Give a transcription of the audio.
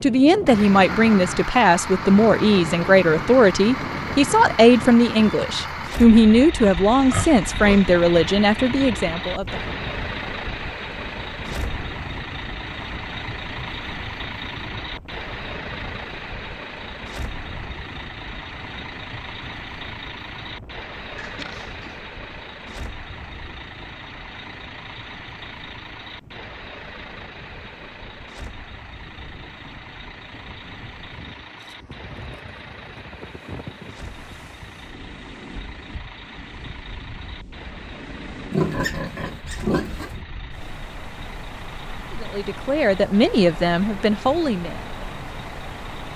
To the end that he might bring this to pass with the more ease and greater authority, he sought aid from the English, whom he knew to have long since framed their religion after the example of the declare that many of them have been holy men.